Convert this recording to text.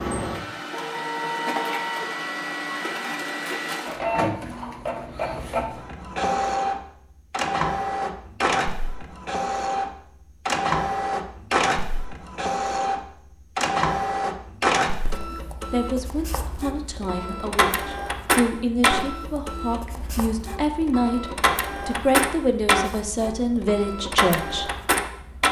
There was once upon a time a witch who, in the shape of a hawk, used every night to break the windows of a certain village church.